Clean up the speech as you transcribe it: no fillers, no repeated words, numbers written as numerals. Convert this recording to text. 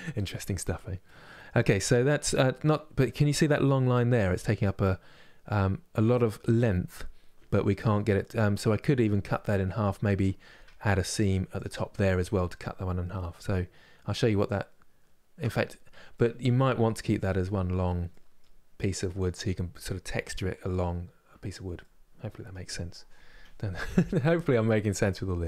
Interesting stuff, eh? Okay, so that's not, but can you see that long line there? It's taking up a lot of length, but we can't get it. So I could even cut that in half, maybe add a seam at the top there as well to cut that one in half. So I'll show you what that, in fact, but you might want to keep that as one long piece of wood so you can sort of texture it along a piece of wood. Hopefully that makes sense. Hopefully I'm making sense with all this.